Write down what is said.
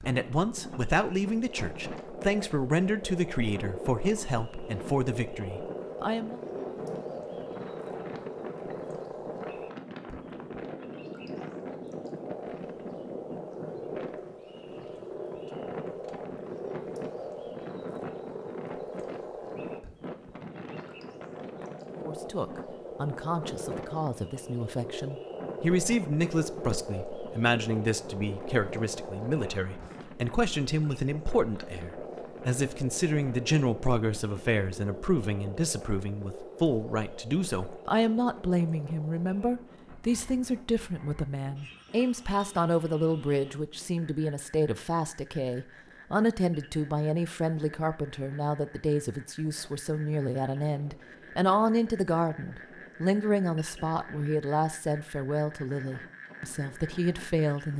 And at once, without leaving the church, thanks were rendered to the Creator for his help and for the victory. Forstook, unconscious of the cause of this new affection. He received Nicholas brusquely, imagining this to be characteristically military, and questioned him with an important air, as if considering the general progress of affairs and approving and disapproving with full right to do so. I am not blaming him, remember? These things are different with a man. Ames passed on over the little bridge, which seemed to be in a state of fast decay, unattended to by any friendly carpenter now that the days of its use were so nearly at an end, and on into the garden, lingering on the spot where he had last said farewell to Lily, himself that he had failed in